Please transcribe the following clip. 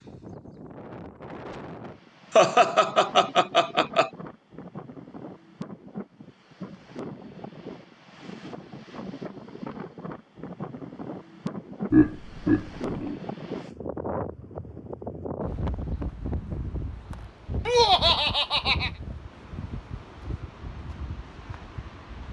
(no speech)